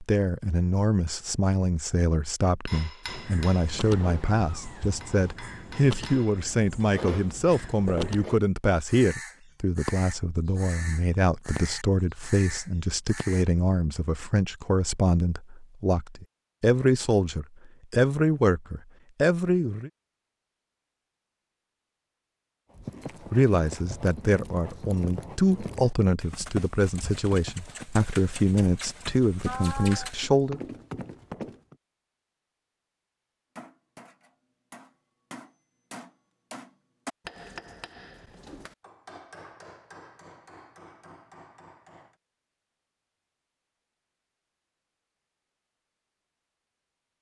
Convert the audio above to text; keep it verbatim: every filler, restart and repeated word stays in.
There, an enormous, smiling sailor stopped me, and when I showed my pass, just said, "If you were Saint Michael himself, comrade, you couldn't pass here." Through the glass of the door, I made out the distorted face and gesticulating arms of a French correspondent, Locty. Every soldier, every worker, every re realizes that there are only two alternatives to the present situation. After a few minutes, two of the companies shouldered